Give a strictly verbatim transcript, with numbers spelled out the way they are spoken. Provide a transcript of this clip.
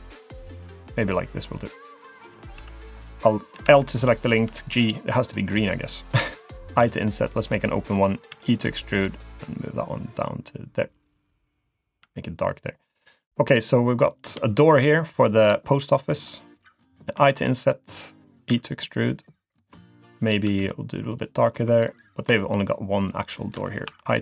Maybe like this will do. I'll L to select the linked, G, it has to be green, I guess. I to inset, let's make an open one, E to extrude, and move that one down to there. Make it dark there. Okay, so we've got a door here for the post office. I to inset, E to extrude. Maybe it'll do a little bit darker there, but they've only got one actual door here. I